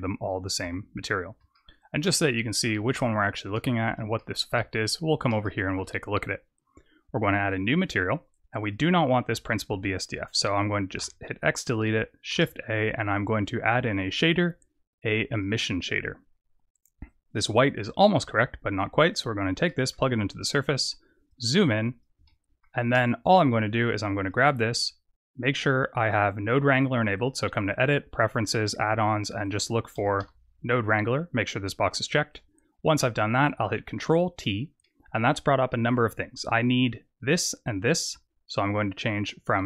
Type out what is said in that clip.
them all the same material. And just so that you can see which one we're actually looking at and what this effect is, we'll come over here and we'll take a look at it. We're going to add a new material, and we do not want this principled BSDF. So I'm going to just hit X, delete it, Shift A, and I'm going to add in a shader, a emission shader. This white is almost correct, but not quite. So we're going to take this, plug it into the surface, zoom in, and then all I'm going to do is I'm going to grab this, make sure I have Node Wrangler enabled. So come to Edit, Preferences, Add-ons, and just look for Node Wrangler. Make sure this box is checked. Once I've done that, I'll hit Control-T, and that's brought up a number of things. I need this and this, so I'm going to change from